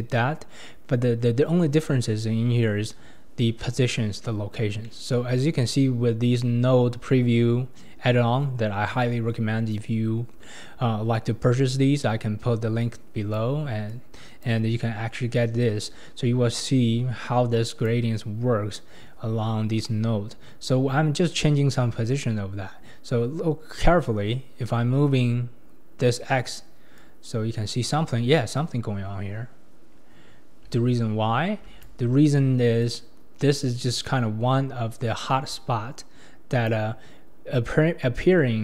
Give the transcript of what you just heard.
that, but the only differences in here is the positions, the locations. So as you can see with these node preview add-on that I highly recommend, if you like to purchase these, I can put the link below, and you can actually get this, so you will see how this gradients works along this node. So I'm just changing some position of that. So look carefully. If I'm moving this X, so you can see something going on here. The reason why? The reason is this is just kind of one of the hot spots that appearing